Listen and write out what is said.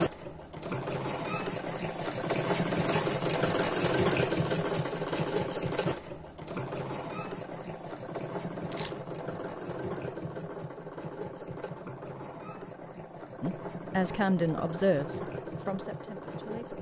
As Camden observes, from September to April.